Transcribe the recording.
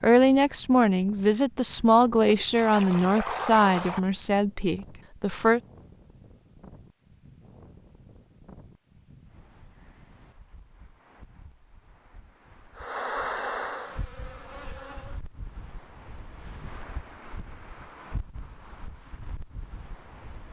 Early next morning, visit the small glacier on the north side of Merced Peak. The first